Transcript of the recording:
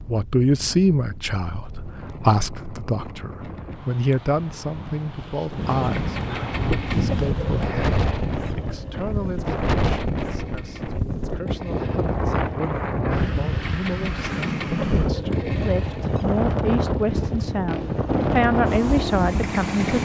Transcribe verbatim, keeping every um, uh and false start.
"What do you see, my child?" asked the doctor, when he had done something to both eyes with his stateful head. External indications as to personal habits of women are both numerous and questionable. Left, north, east, west and south. Found on every side the company